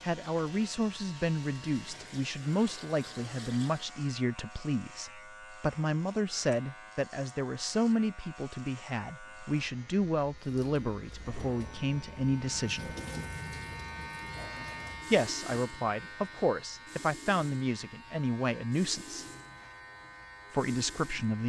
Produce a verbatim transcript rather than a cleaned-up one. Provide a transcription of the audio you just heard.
Had our resources been reduced, we should most likely have been much easier to please. But my mother said that as there were so many people to be had, we should do well to deliberate before we came to any decision. Yes, I replied, of course, if I found the music in any way a nuisance. For a description of the